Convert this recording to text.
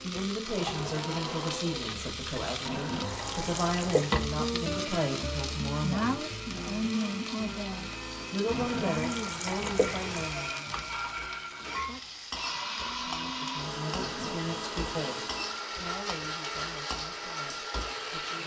Invitations are given for this evening, said the coadjutor, but the violins will not begin to play until tomorrow morning. Little by little, moment by moment, she had never experienced before.